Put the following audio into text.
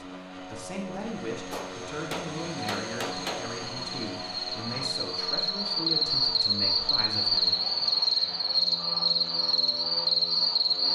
The saint that he wished the turgid young mariner to carry him to, when they so treacherously attempted to make prize of him.